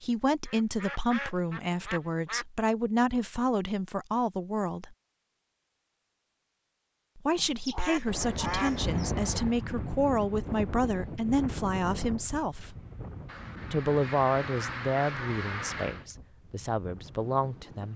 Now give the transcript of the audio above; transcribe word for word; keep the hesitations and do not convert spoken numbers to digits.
He went into the pump room afterwards, but I would not have followed him for all the world. Why should he pay her such attentions as to make her quarrel with my brother and then fly off himself? The boulevard was their breathing space. The suburbs belonged to them.